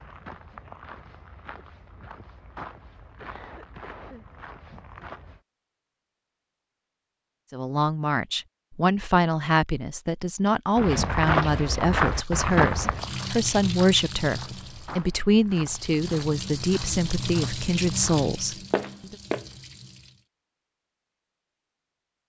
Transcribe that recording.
Of a long march, one final happiness that does not always crown a mother's efforts was hers. Her son worshipped her, and between these two there was the deep sympathy of kindred souls.